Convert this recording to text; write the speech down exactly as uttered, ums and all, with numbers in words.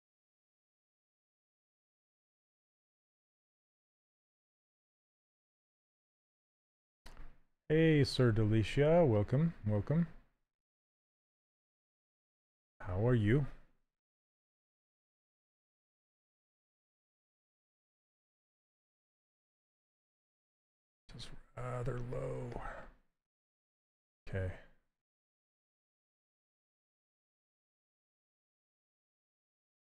Hey, Sir Delicia, welcome, welcome. How are you? Just rather low. Okay.